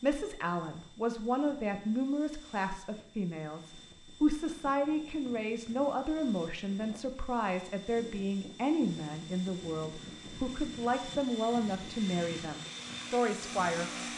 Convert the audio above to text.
Mrs. Allen was one of that numerous class of females whose society can raise no other emotion than surprise at there being any men in the world who could like them well enough to marry them. Sorry, Squire,